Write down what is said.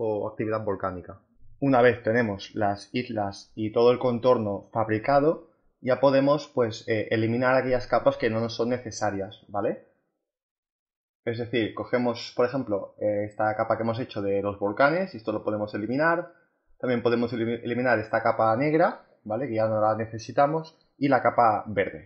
o actividad volcánica. Una vez tenemos las islas y todo el contorno fabricado, ya podemos pues eliminar aquellas capas que no nos son necesarias, ¿vale? Es decir, cogemos, por ejemplo, esta capa que hemos hecho de los volcanes y esto lo podemos eliminar. También podemos eliminar esta capa negra, ¿vale? Que ya no la necesitamos, y la capa verde.